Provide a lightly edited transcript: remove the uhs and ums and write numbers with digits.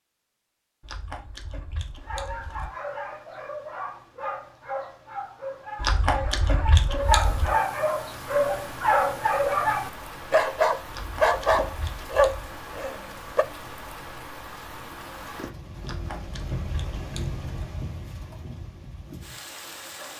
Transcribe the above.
(no speech)